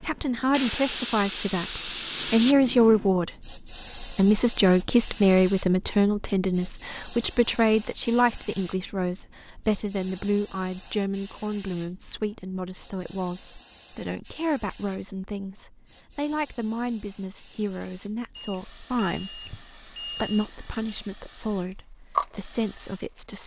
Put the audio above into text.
Captain Hardy testifies to that. And here is your reward." And Mrs. Joe kissed Mary with a maternal tenderness which betrayed that she liked the English rose better than the blue-eyed German cornblumen, sweet and modest though it was. "They don't care about rose and things. They like the mine business heroes and that sort, fine, but not the punishment that followed, the sense of its